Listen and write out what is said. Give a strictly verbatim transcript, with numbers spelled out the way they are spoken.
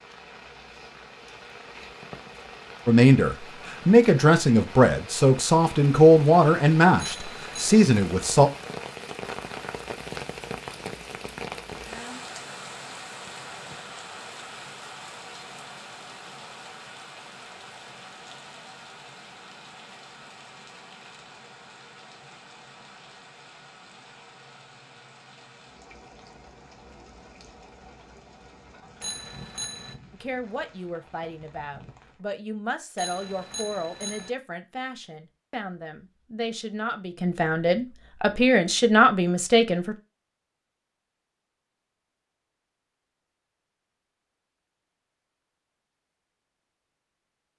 Remainder. Make a dressing of bread soaked soft in cold water and mashed. Season it with salt. Care what you were fighting about, but you must settle your quarrel in a different fashion. Found them. They should not be confounded. Appearance should not be mistaken for